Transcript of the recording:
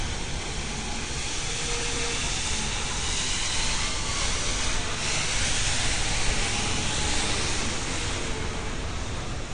(no speech)